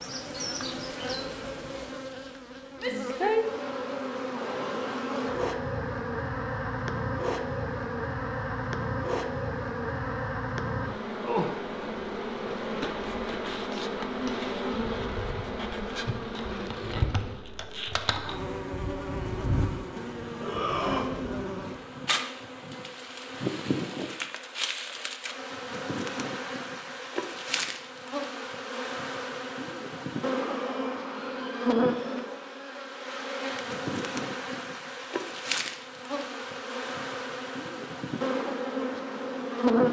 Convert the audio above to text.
Okay. Oh.